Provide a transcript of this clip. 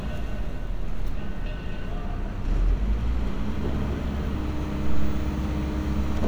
(no speech)